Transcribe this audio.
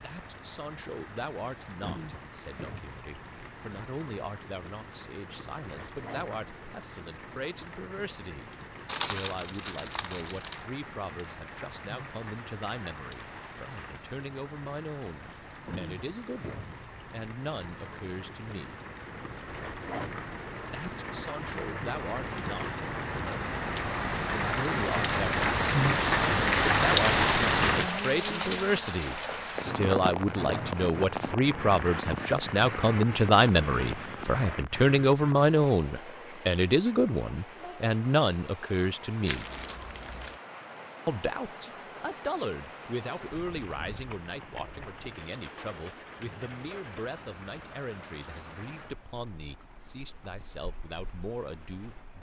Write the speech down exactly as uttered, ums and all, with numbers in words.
"That, Sancho, thou art not," said Don Quixote, "for not only art thou not sage Silence, but thou art pestilent Prate and Perversity. Still, I would like to know what three proverbs have just now come into thy memory, for I am turning over mine own, and it is a good one, and none occurs to me." "That, Sancho, thou art not," said Don Quixote, "for not only art thou not sage Silence, but thou art pestilent Prate and Perversity. Still, I would like to know what three proverbs have just now come into thy memory, for I have been turning over mine own, and it is a good one, and none occurs to me." "No doubt, a dullard, without early rising or night watching or taking any trouble, with the mere breath of knight errantry that has breathed upon thee, seest thyself without more ado